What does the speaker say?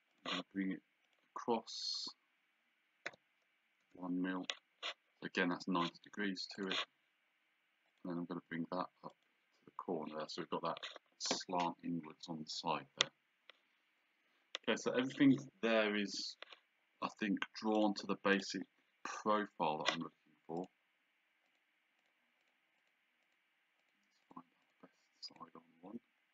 bring it across 1 mil. Again, that's 90 degrees to it. And then I'm going to bring that up to the corner there, so we've got that slant inwards on the side there. Okay, so everything there is, I think, drawn to the basic profile that I'm looking for. Let's find the best side on one.